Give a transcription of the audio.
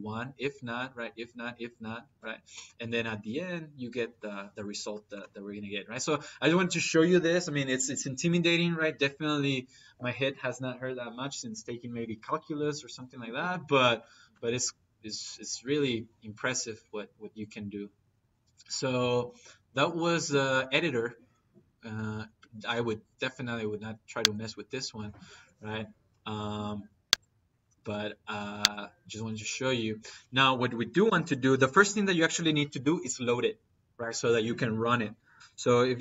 1. If not, right? If not, right? And then at the end, you get the result that we're gonna get, right? So I just wanted to show you this. I mean, it's intimidating, right? Definitely, my head has not hurt that much since taking maybe calculus or something like that. But it's really impressive what you can do. So that was editor. I would not try to mess with this one, right? But just wanted to show you. Now, what we do want to do, the first thing that you actually need to do is load it, right? So that you can run it. So if